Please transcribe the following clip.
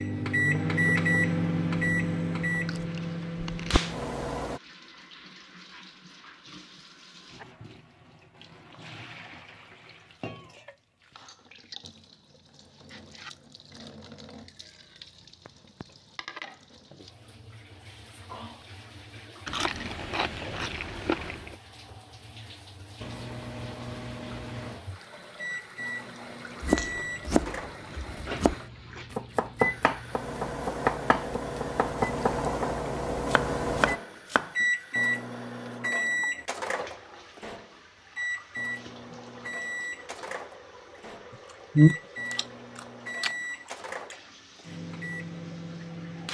(no speech)